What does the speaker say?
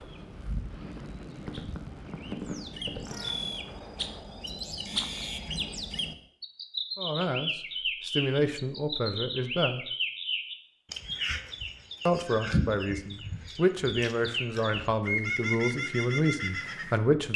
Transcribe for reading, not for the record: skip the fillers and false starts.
Whereas stimulation or pleasure is bad. Out for us by reason. Which of the emotions are in harmony with the rules of human reason, and which of